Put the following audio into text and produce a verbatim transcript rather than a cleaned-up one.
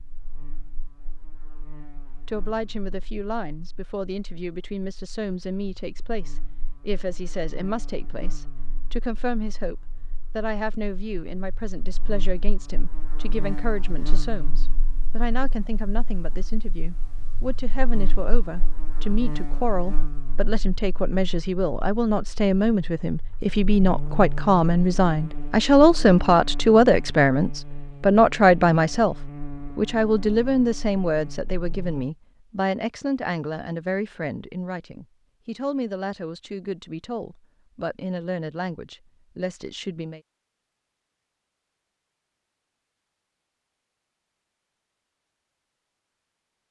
to oblige him with a few lines before the interview between Mister Soames and me takes place, if, as he says, it must take place, to confirm his hope that I have no view in my present displeasure against him to give encouragement to Soames. But I now can think of nothing but this interview. Would to heaven it were over, to meet to quarrel, but let him take what measures he will, I will not stay a moment with him, if he be not quite calm and resigned. I shall also impart two other experiments, but not tried by myself, which I will deliver in the same words that they were given me, by an excellent angler and a very friend in writing. He told me the latter was too good to be told, but in a learned language, lest it should be made